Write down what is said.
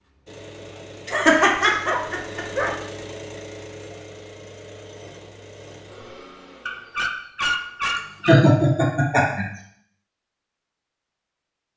(no speech)